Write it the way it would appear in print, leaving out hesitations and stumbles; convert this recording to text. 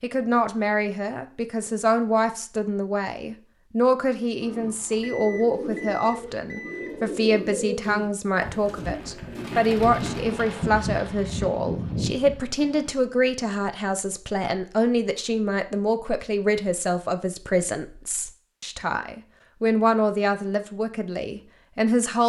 He could not marry her because his own wife stood in the way, nor could he even see or walk with her often, for fear busy tongues might talk of it. But he watched every flutter of her shawl. She had pretended to agree to Harthouse's plan, only that she might the more quickly rid herself of his presence. When one or the other lived wickedly, and his whole